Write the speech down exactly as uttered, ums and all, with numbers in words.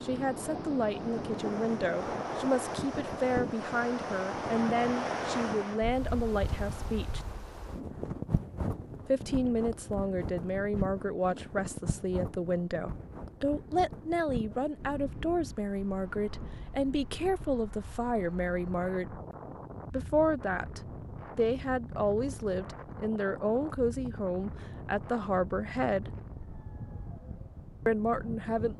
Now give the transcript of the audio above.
She had set the light in the kitchen window. She must keep it fair behind her, and then she would land on the lighthouse beach. Fifteen minutes longer did Mary Margaret watch restlessly at the window. "Don't let Nellie run out of doors, Mary Margaret, and be careful of the fire, Mary Margaret." Before that, they had always lived in their own cozy home at the harbor head. And Martin haven't